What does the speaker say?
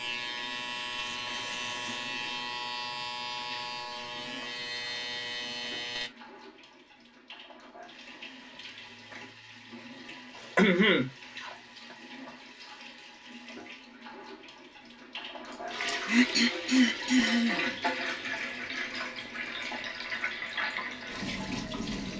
(no speech)